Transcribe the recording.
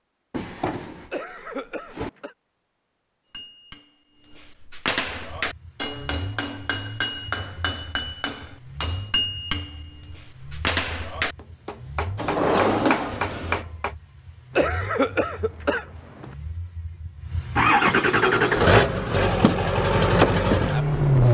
(no speech)